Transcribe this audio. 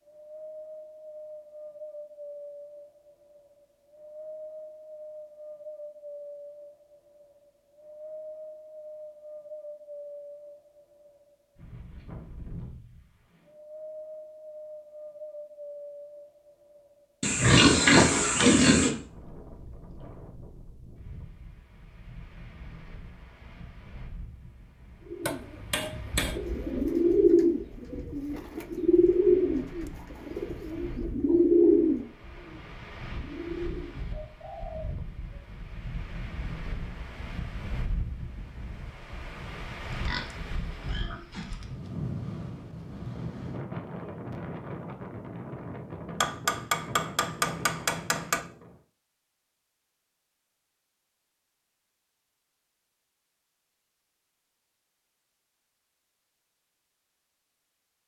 (no speech)